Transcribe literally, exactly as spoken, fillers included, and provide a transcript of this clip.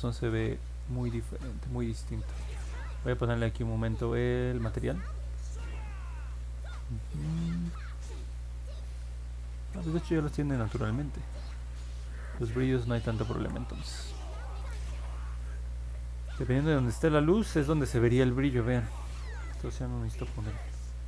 Eso se ve muy diferente, muy distinto. Voy a ponerle aquí un momento el material. Uh-huh. ah, pues de hecho ya los tiene naturalmente. Los brillos no hay tanto problema entonces. Dependiendo de donde esté la luz es donde se vería el brillo, vean. Entonces ya no necesito poner.